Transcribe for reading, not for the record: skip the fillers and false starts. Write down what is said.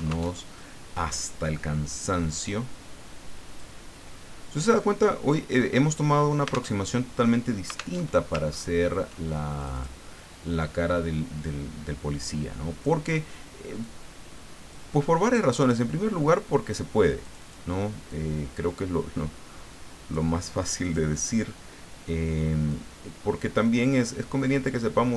nodos hasta el cansancio. Si usted se da cuenta, hoy hemos tomado una aproximación totalmente distinta para hacer la cara del policía, ¿no? Porque, pues por varias razones. En primer lugar, porque se puede, ¿no? Creo que es lo más fácil de decir. Porque también es conveniente que sepamos